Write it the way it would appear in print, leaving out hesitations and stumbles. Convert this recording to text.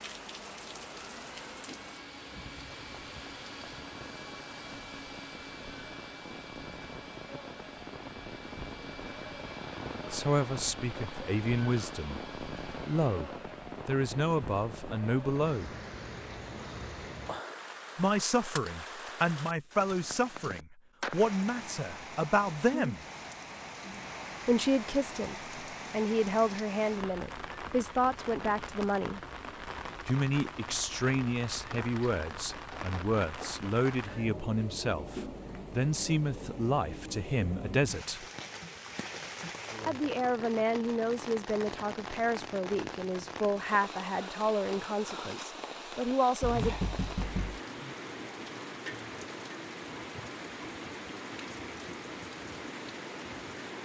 So ever speaketh avian wisdom, lo, there is no above and no below. My suffering and my fellow's suffering, what matter about them? When she had kissed him, and he had held her hand a minute, his thoughts went back to the money. Too many extraneous heavy words and worths loaded he upon himself, then seemeth life to him a desert. Had the air of a man who knows he has been the talk of Paris for a week and is full half a had taller in consequence, but who also has a...